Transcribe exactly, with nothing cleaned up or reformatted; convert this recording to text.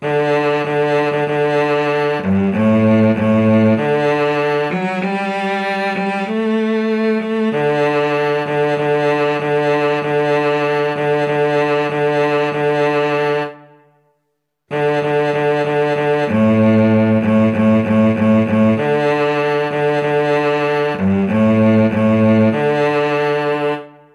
(no speech)